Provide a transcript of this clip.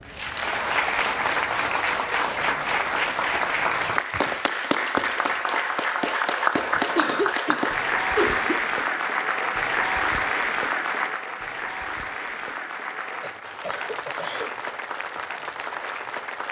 (no speech)